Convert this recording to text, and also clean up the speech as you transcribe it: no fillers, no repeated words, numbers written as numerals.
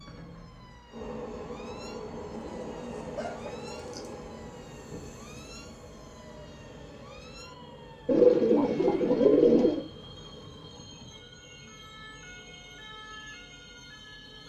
(no speech)